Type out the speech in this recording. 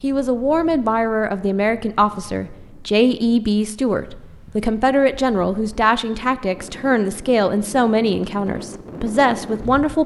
He was a warm admirer of the American officer, J.E.B. Stuart, the Confederate general whose dashing tactics turned the scale in so many encounters. Possessed with wonderful